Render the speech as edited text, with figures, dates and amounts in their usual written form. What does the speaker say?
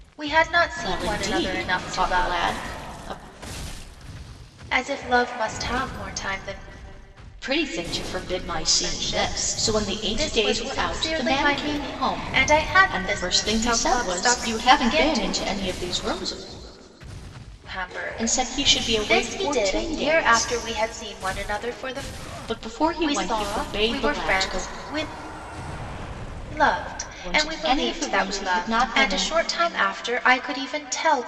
We had not seen one another enough to love, lad. As if love must have more time than... Pretty thing to forbid my seeing this. So when the 8th day was out, the man came home, and the first thing he said was, "You haven't been into any of these rooms." And said he should be away 14 days. A year after we had seen one another for the... But before he went, he forbade the lad to go. We loved, and we believed that we loved, and a short time after, I could even tell